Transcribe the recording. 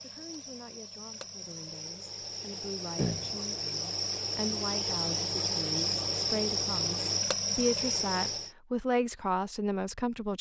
The curtains were not yet drawn before the windows, and the blue light shone through, and the white boughs of the trees sprayed across. Beatrice sat, with legs crossed, in the most comfortable